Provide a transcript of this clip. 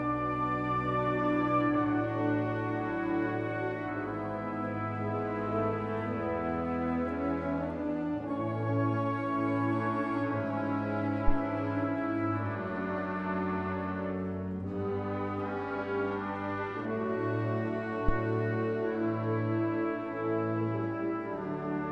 (no speech)